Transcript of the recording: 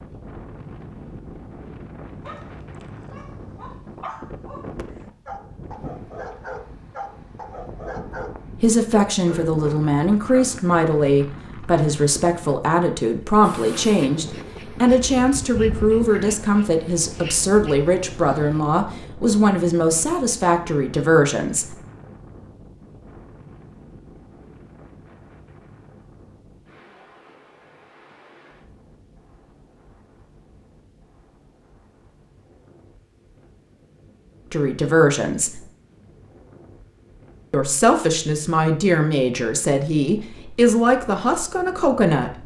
His affection for the little man increased mightily, but his respectful attitude promptly changed, and a chance to reprove or discomfit his absurdly rich brother-in-law was one of his most satisfactory diversions. "Your selfishness, my dear Major," said he, "is like the husk on a coconut.